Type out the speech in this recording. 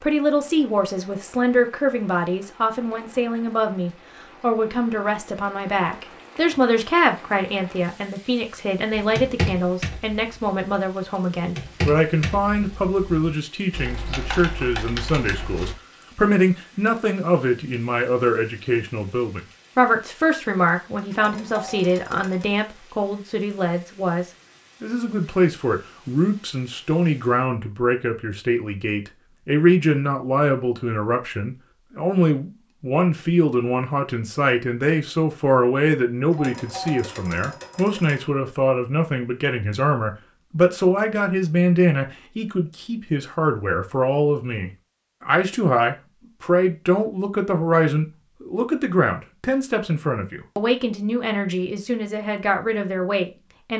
Pretty little seahorses with slender, curving bodies often went sailing above me, or would come to rest upon my back. "There's Mother's cab!" cried Anthea, and the phoenix hid, and they lighted the candles, and next moment Mother was home again. But I confined public religious teachings to the churches and the Sunday schools, permitting nothing of it in my other educational buildings. Robert's first remark, when he found himself seated on the damp, cold, sooty leads, was, "This is a good place for it. Roots and stony ground to break up your stately gait. A region not liable to interruption. Only one field and one hut in sight, and they so far away that nobody could see us from there. Most knights would have thought of nothing but getting his armor, but so I got his bandana, he could keep his hardware for all of me. Eyes too high. Pray don't look at the horizon. Look at the ground, 10 steps in front of you." Awakened to new energy as soon as it had got rid of their weight, and